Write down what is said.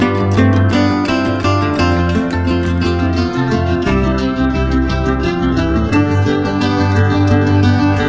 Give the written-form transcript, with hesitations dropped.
(no speech)